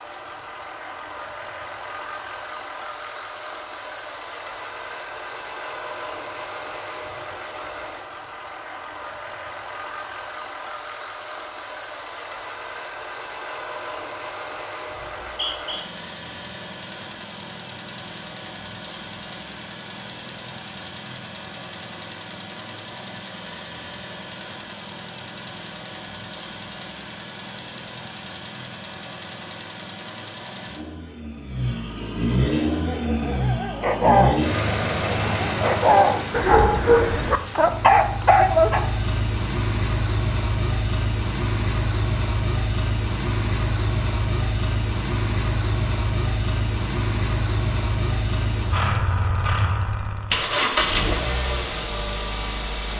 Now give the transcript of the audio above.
(no speech)